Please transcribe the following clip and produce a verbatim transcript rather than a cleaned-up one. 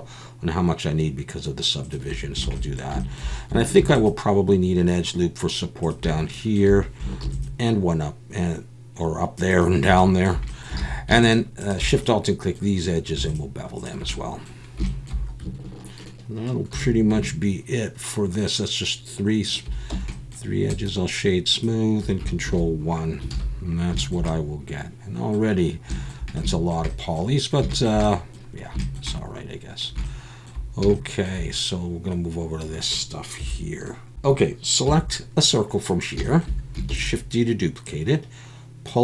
on how much I need because of the subdivision, so I'll do that. And I think I will probably need an edge loop for support down here, and one up, and or up there and down there. And then uh, Shift Alt and click these edges, and we'll bevel them as well. And that'll pretty much be it for this. That's just three, three edges I'll shade smooth and Control one. And that's what I will get. And already, that's a lot of polys, but uh, yeah, it's all right, I guess. Okay, so we're going to move over to this stuff here. Okay, select a circle from here. Shift D to duplicate it.